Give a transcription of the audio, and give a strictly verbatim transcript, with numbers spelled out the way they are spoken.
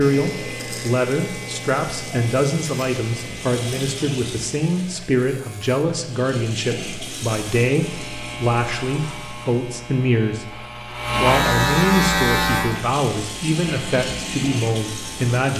material, leather, straps, and dozens of items are administered with the same spirit of jealous guardianship by Day, Lashley, Oates, and Mears, while our main storekeeper Bowers even affects to be mold. Imagine